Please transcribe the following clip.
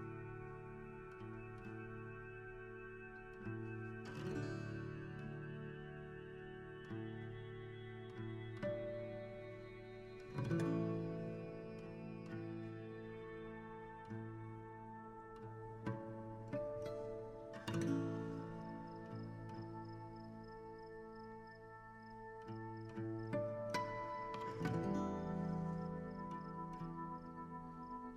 (no speech)